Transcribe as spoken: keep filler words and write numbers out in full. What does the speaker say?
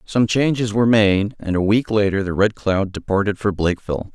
Some changes were made, and a week later the Red Cloud departed for Blakeville.